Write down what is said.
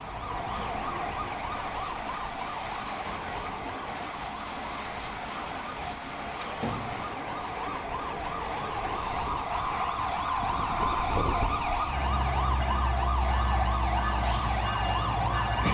(no speech)